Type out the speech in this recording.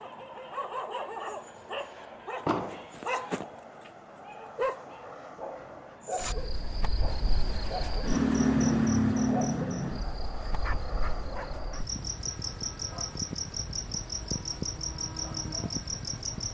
(no speech)